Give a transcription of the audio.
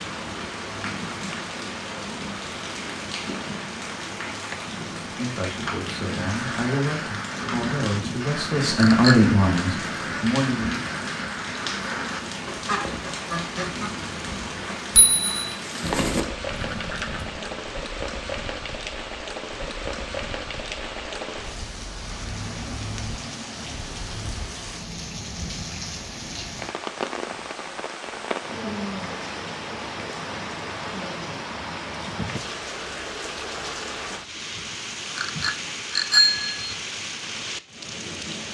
What's this? An ardent one. What do you...